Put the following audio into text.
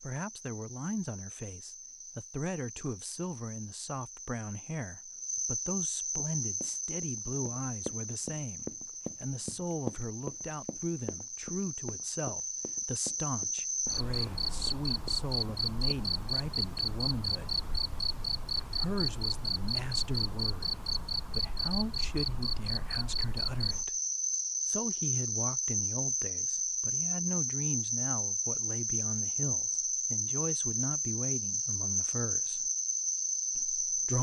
Perhaps there were lines on her face, a thread or two of silver in the soft brown hair, but those splendid, steady blue eyes were the same, and the soul of her looked out through them, true to itself, the staunch, brave, sweet soul of the maiden ripened to womanhood. Hers was the master word, but how should he dare ask her to utter it? So he had walked in the old days, but he had no dreams now of what lay beyond the hills, and Joyce would not be waiting among the firs.